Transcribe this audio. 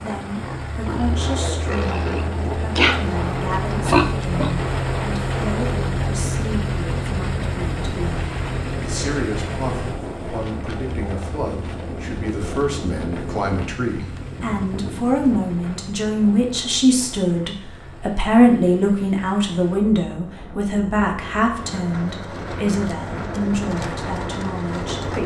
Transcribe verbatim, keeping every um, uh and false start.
Then the conscious stream of the gentleman gathers speed and slowly proceeding from underneath to below. The serious prophet, upon predicting a flood, should be the first man to climb a tree. And for a moment during which she stood, apparently looking out of the window with her back half turned, Isabel enjoyed that knowledge.